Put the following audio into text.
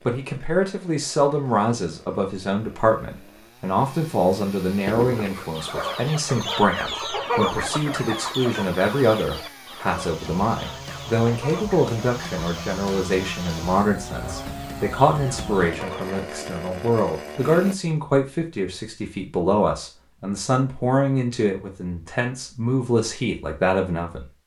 but he comparatively seldom rises above his own department, and often falls under the narrowing influence which any single branch, when pursued to the exclusion of every other, has over the mind. Though incapable of induction or generalization in the modern sense, they caught an inspiration from the external world. The garden seemed quite 50 or 60 feet below us, and the sun pouring into it with intense, moveless heat like that of an oven.